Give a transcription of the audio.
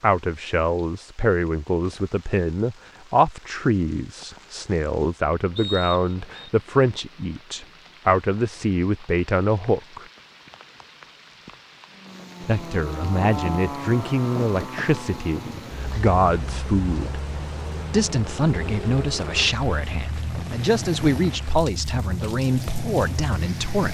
out of shells, periwinkles with a pin, off trees, snails out of the ground, the French eat, out of the sea with bait on a hook. Nectar, imagine it drinking electricity, God's food. Distant thunder gave notice of a shower at hand, and just as we reached Polly's tavern, the rain poured down in torrents.